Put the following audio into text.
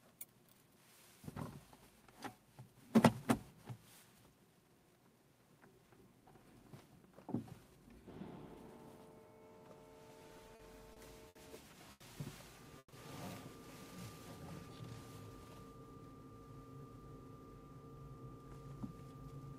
(no speech)